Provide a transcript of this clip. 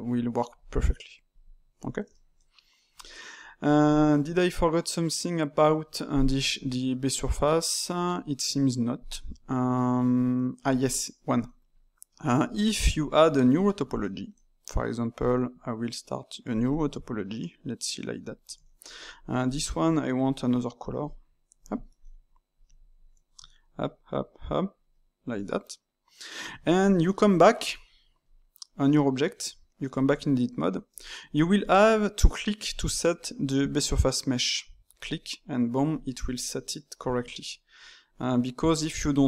will work perfectly. Okay. Did I forget something about the base surface? It seems not. Yes, one. If you add a new topology, for example, I will start a new topology. Let's see like that. This one I want another color. Up, like that. And you come back on your object. You come back in edit mode, you will have to click to set the base surface mesh. Click and boom, it will set it correctly. Because if you don't